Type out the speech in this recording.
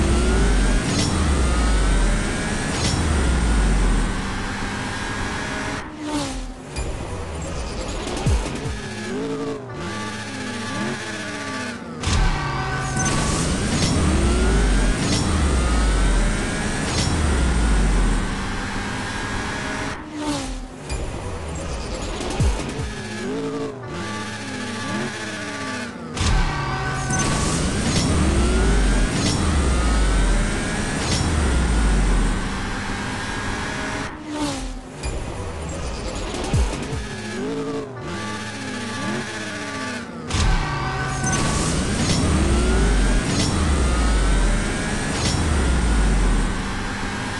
(no speech)